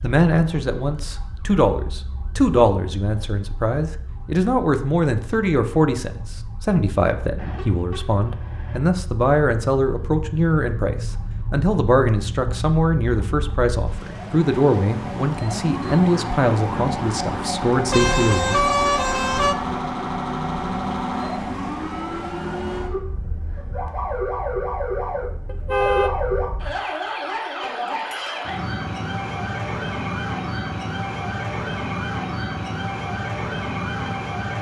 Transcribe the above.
The man answers at once, $2. $2, you answer in surprise. It is not worth more than 30 or 40 cents. 75 then, he will respond. And thus the buyer and seller approach nearer in price, until the bargain is struck somewhere near the first price offered. Through the doorway, one can see endless piles of costly stuff stored safely away.